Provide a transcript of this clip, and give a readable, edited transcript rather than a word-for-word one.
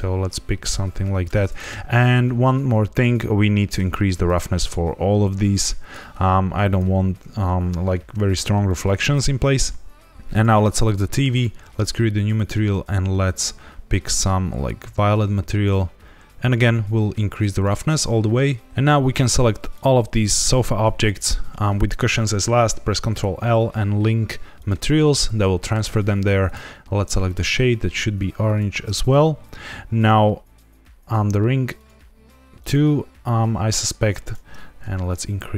So let's pick something like that. And one more thing, we need to increase the roughness for all of these. I don't want like very strong reflections in place. And now let's select the TV, let's create a new material, and let's pick some like violet material. And again, we'll increase the roughness all the way. And now we can select all of these sofa objects with cushions as last, press Ctrl L and link materials, that will transfer them there. Let's select the shade, that should be orange as well. Now the ring 2, I suspect, and let's increase